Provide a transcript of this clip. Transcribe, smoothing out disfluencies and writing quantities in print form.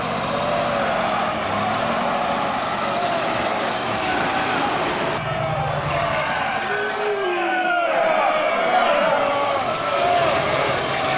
(no speech)